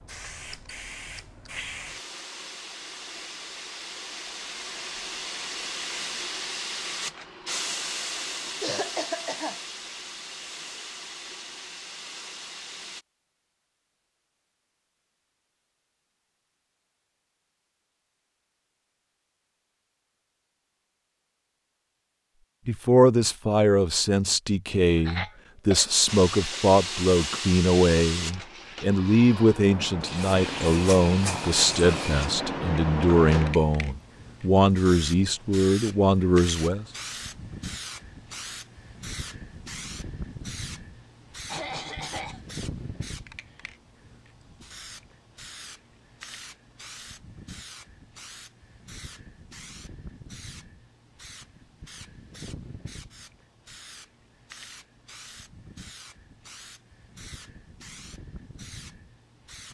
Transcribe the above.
Before this fire of sense decay, this smoke of thought blow clean away, and leave with ancient night alone the steadfast and enduring bone. Wanderers eastward, wanderers west.